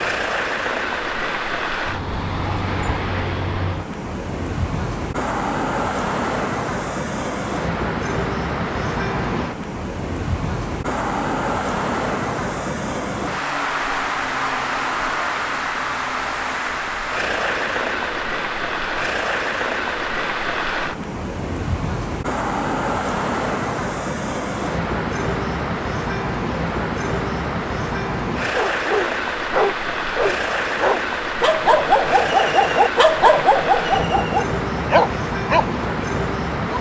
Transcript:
(no speech)